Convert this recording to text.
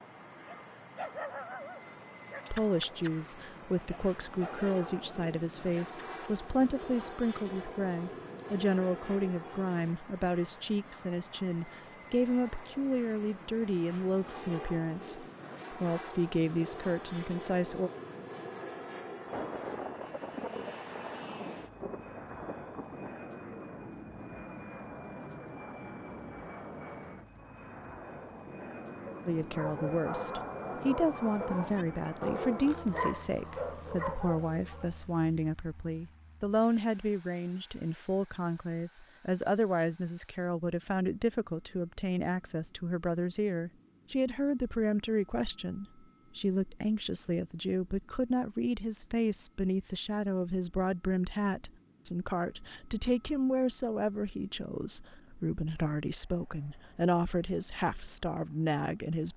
Polish Jews, with the corkscrew curls each side of his face, was plentifully sprinkled with gray. A general coating of grime about his cheeks and his chin gave him a peculiarly dirty and loathsome appearance. Waltzby gave these curt and concise orders. Of Carol the worst. He does want them very badly, for decency's sake, said the poor wife, thus winding up her plea. The loan had to be arranged in full conclave, as otherwise Mrs. Carroll would have found it difficult to obtain access to her brother's ear. She had heard the peremptory question. She looked anxiously at the Jew, but could not read his face beneath the shadow of his broad-brimmed hat and cart, to take him wheresoever he chose. Reuben had already spoken, and offered his half-starved nag and his